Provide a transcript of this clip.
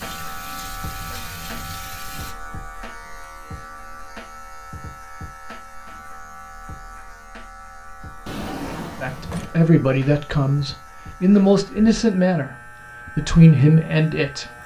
Everybody that comes in the most innocent manner between him and it